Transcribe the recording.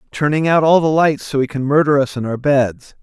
turning out all the lights so he can murder us in our beds.